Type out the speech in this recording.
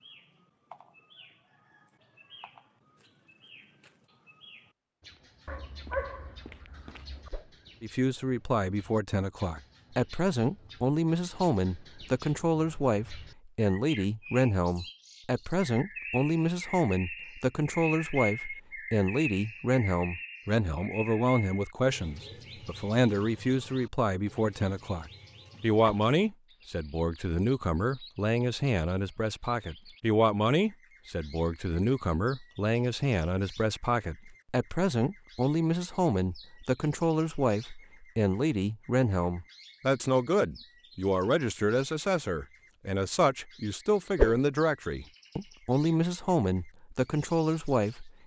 Refused to reply before 10 o'clock. At present, only Mrs. Holman, the controller's wife, and Lady Renhelm. At present, only Mrs. Holman, the controller's wife, and Lady Renhelm. Renhelm overwhelmed him with questions. The Philander refused to reply before 10 o'clock. "Do you want money?" said Borg to the newcomer, laying his hand on his breast pocket. "Do you want money?" said Borg to the newcomer, laying his hand on his breast pocket. At present, only Mrs. Holman, the controller's wife, and Lady Renhelm. "That's no good. You are registered as assessor, and as such, you still figure in the directory." Only Mrs. Holman, the controller's wife,